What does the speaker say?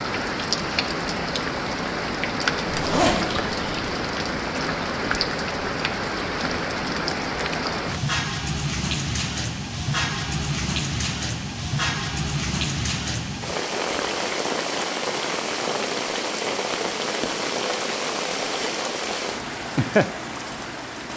(no speech)